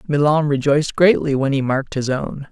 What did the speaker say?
Milan rejoiced greatly when he marked his own.